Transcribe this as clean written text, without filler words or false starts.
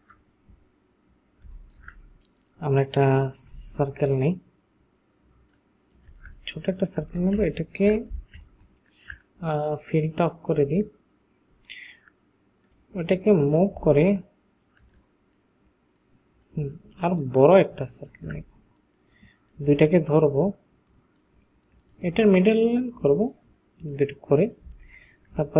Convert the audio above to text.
আমরা একটা সার্কেল নেই, ছোট একটা সার্কেল নেব, এটাকে ফিল্ডটা অফ করে দিই, ওটাকে মুভ করে আর বড় একটা সার্কেল নেব, দুইটাকে ধরবো, এটার মিডল করব দুটো করে, তারপর